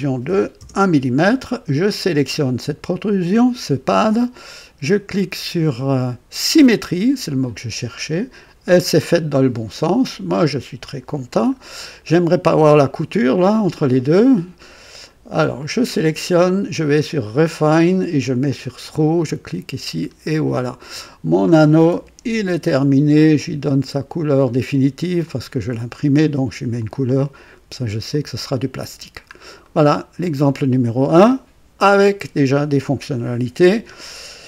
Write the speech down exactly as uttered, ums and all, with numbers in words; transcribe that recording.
de un millimètre. Je sélectionne cette protrusion, ce pad, je clique sur euh, symétrie, c'est le mot que je cherchais. Elle s'est faite dans le bon sens, moi je suis très content. J'aimerais pas voir la couture là entre les deux. Alors je sélectionne, je vais sur Refine et je mets sur Through, je clique ici et voilà. Mon anneau, il est terminé, j'y donne sa couleur définitive parce que je l'ai imprimé, donc je mets une couleur, comme ça je sais que ce sera du plastique. Voilà l'exemple numéro un, avec déjà des fonctionnalités.